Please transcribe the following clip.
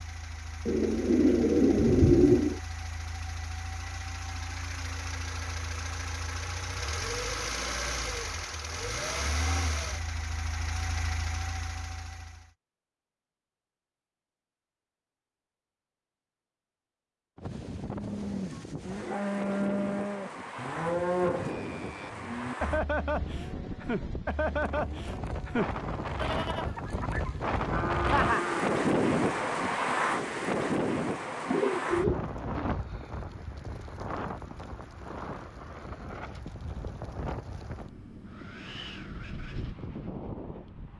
(no speech)